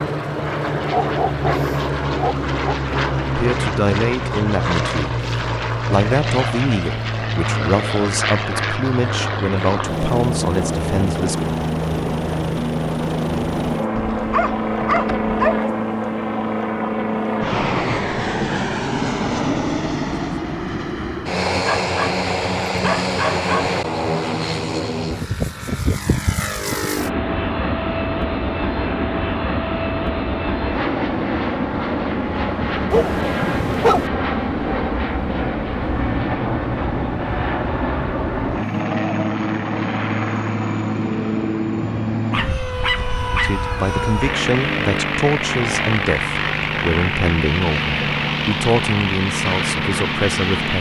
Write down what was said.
appear to dilate in magnitude, like that of the eagle, which ruffles up its plumage when about to pounce on its defenseless prey. By the conviction that tortures and death were impending over him, retorting the insults of his oppressor with passion.